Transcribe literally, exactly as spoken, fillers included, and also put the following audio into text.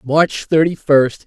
March thirty-first,